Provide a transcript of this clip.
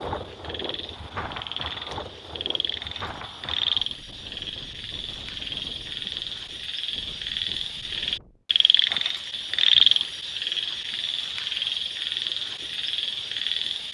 (no speech)